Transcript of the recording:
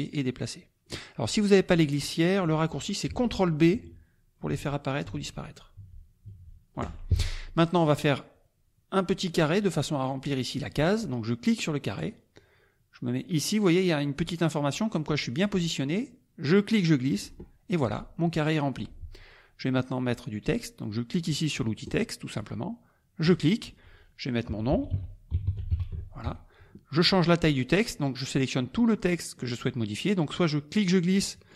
et déplacer. Alors si vous n'avez pas les glissières, le raccourci c'est CTRL-B pour les faire apparaître ou disparaître. Voilà. Maintenant on va faire un petit carré de façon à remplir ici la case. Donc je clique sur le carré. Je me mets ici, vous voyez, il y a une petite information comme quoi je suis bien positionné. Je clique, je glisse, et voilà, mon carré est rempli. Je vais maintenant mettre du texte. Donc je clique ici sur l'outil texte, tout simplement. Je clique, je vais mettre mon nom. Voilà. Je change la taille du texte, donc je sélectionne tout le texte que je souhaite modifier. Donc soit je clique, je glisse,